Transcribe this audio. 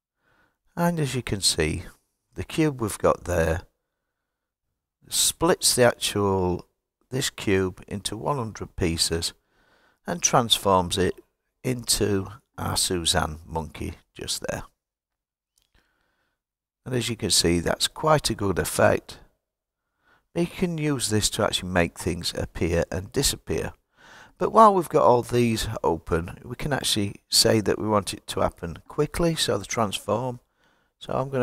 And as you can see, the cube we've got there splits this cube into 100 pieces and transforms it into our Suzanne monkey just there. And as you can see, that's quite a good effect. You can use this to actually make things appear and disappear. But while we've got all these open, we can actually say that we want it to happen quickly, so the transform. So I'm going